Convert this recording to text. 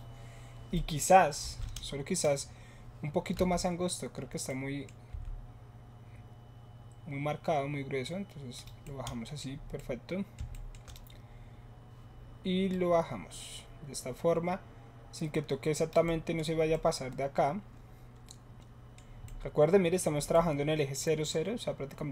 Y quizás, solo quizás, un poquito más angosto. Creo que está muy marcado, muy grueso. Entonces lo bajamos así, perfecto. Y lo bajamos de esta forma, sin que toque exactamente, no se vaya a pasar de acá. Recuerden, mire, estamos trabajando en el eje 0, 0, o sea, prácticamente